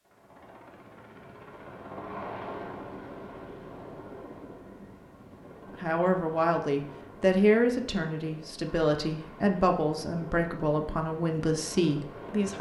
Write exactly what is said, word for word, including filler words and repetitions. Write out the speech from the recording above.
However wildly, that here is eternity, stability, and bubbles unbreakable upon a windless sea. These